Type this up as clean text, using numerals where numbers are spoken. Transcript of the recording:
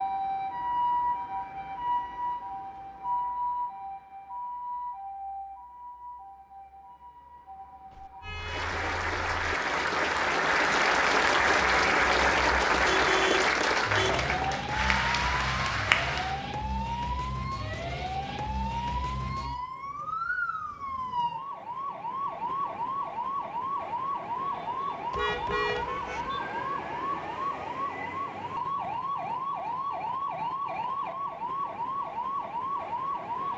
(no speech)